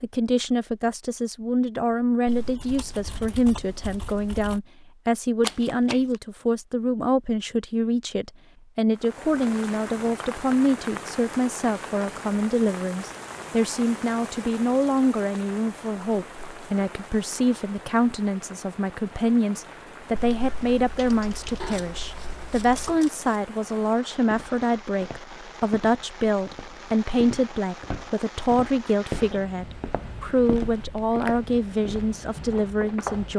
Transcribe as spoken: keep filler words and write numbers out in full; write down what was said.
The condition of Augustus's wounded arm rendered it useless for him to attempt going down, as he would be unable to force the room open should he reach it, and it accordingly now devolved upon me to exert myself for our common deliverance. There seemed now to be no longer any room for hope, and I could perceive in the countenances of my companions that they had made up their minds to perish. The vessel inside was a large hermaphrodite brig, of a Dutch build, and painted black, with a tawdry gilt figurehead. Crew went all our gay visions of deliverance and joy.